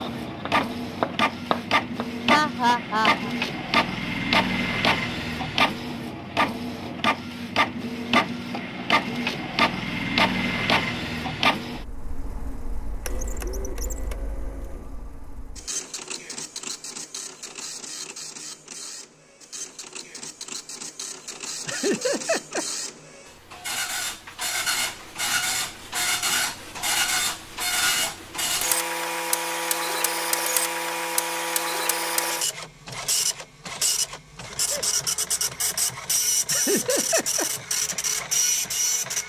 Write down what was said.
Ha ha ha.